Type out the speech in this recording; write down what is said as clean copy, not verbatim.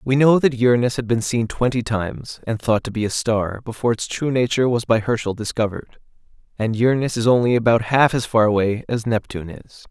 We know that Uranus had been seen 20 times and thought to be a star before its true nature was by Herschel discovered, and Uranus is only about half as far away as Neptune is.